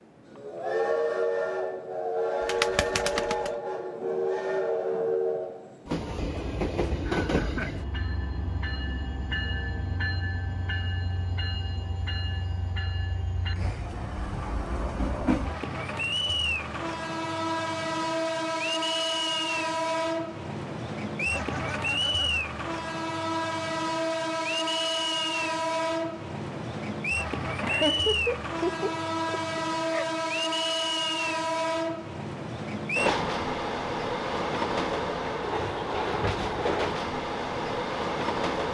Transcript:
(no speech)